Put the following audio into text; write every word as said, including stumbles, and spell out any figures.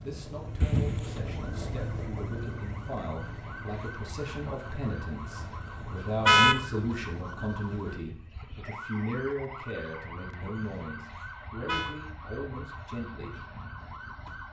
This nocturnal procession stepped through the wicket in file, like a procession of penitents, without any solution of continuity, with a funereal care to make no noise, hurriedly, almost gently.